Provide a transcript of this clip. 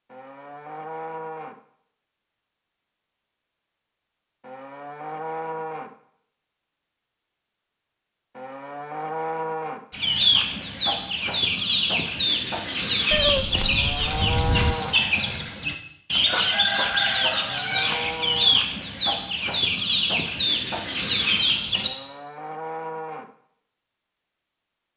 (no speech)